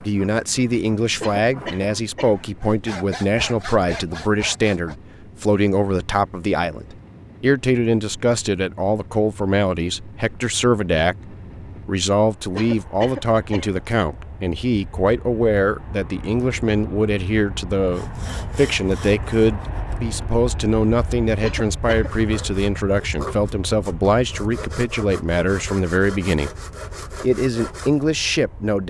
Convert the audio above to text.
Do you not see the English flag? And as he spoke, he pointed with national pride to the British standard floating over the top of the island. Irritated and disgusted at all the cold formalities, Hector Servadac resolved to leave all the talking to the Count, and he, quite aware that the Englishmen would adhere to the fiction that they could be supposed to know nothing that had transpired previous to the introduction, felt himself obliged to recapitulate matters from the very beginning. "It is an English ship, no doubt,"